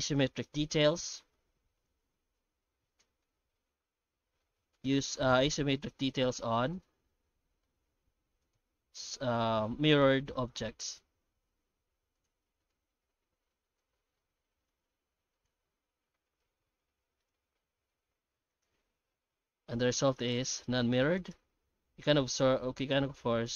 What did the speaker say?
isometric details. Use isometric details on mirrored objects. And the result is non-mirrored. You can observe, okay, kind of force